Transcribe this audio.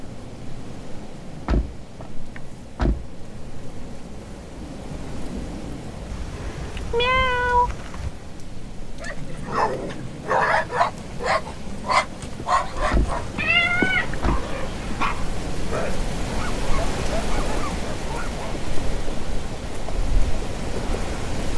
(no speech)